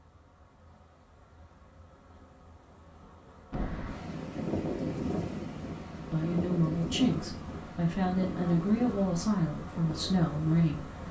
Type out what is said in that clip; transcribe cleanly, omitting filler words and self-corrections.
By innumerable chinks, I found it an agreeable asylum from the snow and rain.